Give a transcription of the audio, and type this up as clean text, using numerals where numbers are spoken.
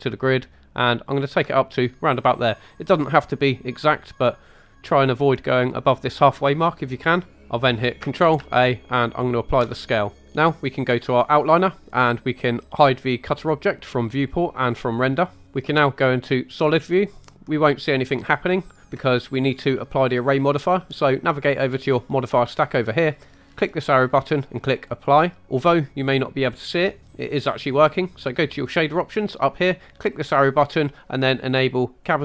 to the grid, and I'm going to take it up to round about there. It doesn't have to be exact, but try and avoid going above this halfway mark if you can. I'll then hit Control A, and I'm going to apply the scale. Now we can go to our outliner, and we can hide the cutter object from viewport and from render. We can now go into solid view. We won't see anything happening because we need to apply the array modifier, so navigate over to your modifier stack over here, click this arrow button and click apply. Although you may not be able to see it, it is actually working, so go to your shader options up here, click this arrow button and then enable cavity